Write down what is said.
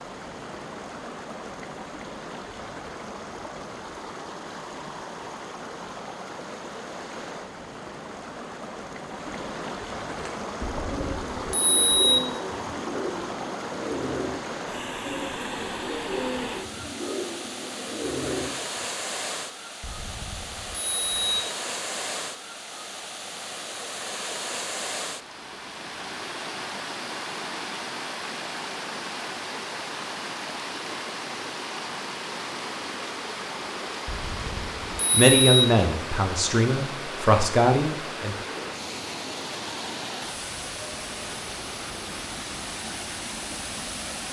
Many young men, Palestrina, Frascati, and